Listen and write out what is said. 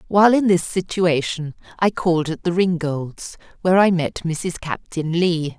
While in this situation, I called at the Ringolds, where I met Mrs. Captain Lee.